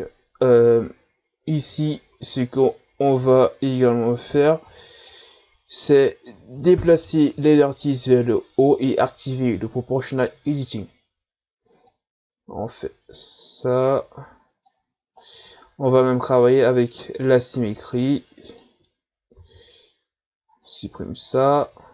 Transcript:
ici, ce qu'on va également faire, c'est déplacer les vertices vers le haut et activer le proportional editing. On fait ça. On va même travailler avec la symétrie. Supprime ça.